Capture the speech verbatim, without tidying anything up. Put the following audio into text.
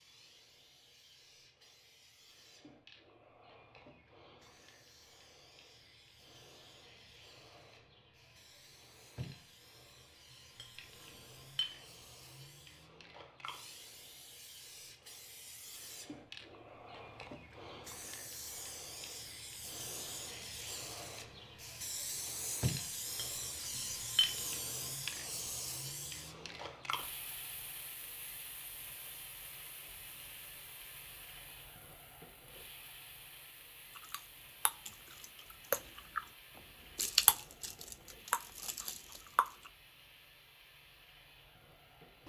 (no speech)